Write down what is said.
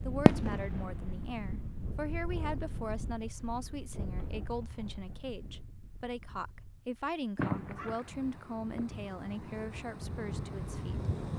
The words mattered more than the air, for here we had before us not a small sweet singer, a goldfinch in a cage, but a cock, a fighting cock with well-trimmed comb and tail and a pair of sharp spurs to its feet.